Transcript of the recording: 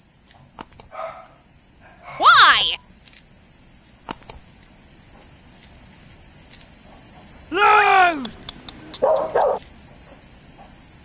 Why? No!